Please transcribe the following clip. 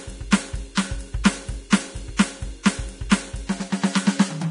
(no speech)